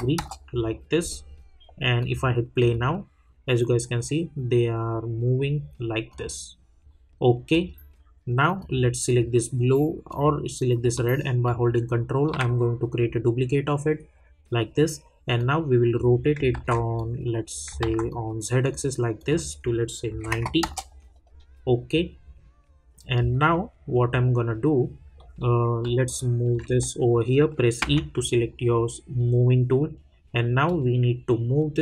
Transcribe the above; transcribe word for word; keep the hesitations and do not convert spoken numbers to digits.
agree like this. And if I hit play now, as you guys can see, they are moving like this. Okay, now let's select this blue or select this red, and by holding control I'm going to create a duplicate of it like this. And now we will rotate it on, let's say on Z axis like this to, let's say ninety. Okay, and now what I'm gonna do, uh, let's move this over here. Press E to select your moving tool, and now we need to move this